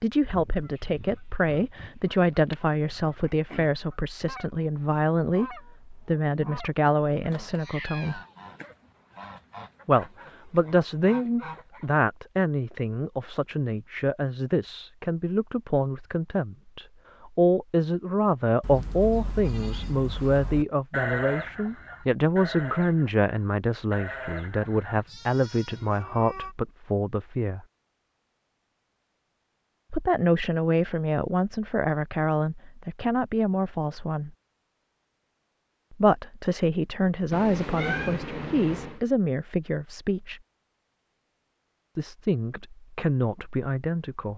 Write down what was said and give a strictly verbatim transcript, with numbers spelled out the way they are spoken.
Did you help him to take it, pray, that you identify yourself with the affair so persistently and violently?" demanded Mister Galloway in a cynical tone. "Well, but does think that anything of such a nature as this can be looked upon with contempt? Or is it rather of all things most worthy of veneration?" Yet there was a grandeur in my desolation that would have elevated my heart but for the fear. "Put that notion away from you at once and for ever, Caroline. There cannot be a more false one." But to say he turned his eyes upon the cloister keys is a mere figure of speech. "Distinct cannot be identical.